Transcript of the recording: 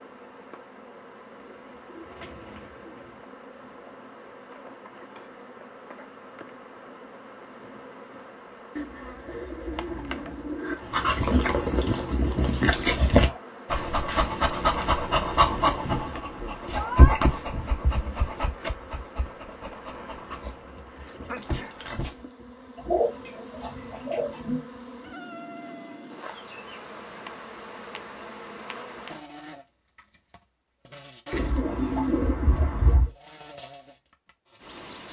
(no speech)